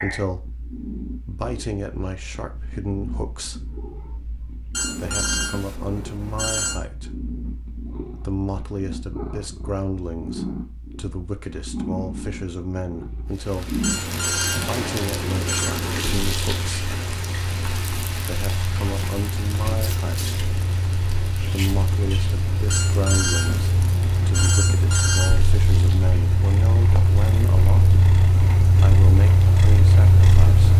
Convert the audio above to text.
until biting at my sharp hidden hooks, they have to come up unto my height, the motliest abyss groundlings to the wickedest of all fishers of men, until biting at my sharp hidden hooks, they have to come up unto my height, the motliest abyss groundlings to the wickedest of all fishers of men, will know that when aloft I will make the holy sacrifice,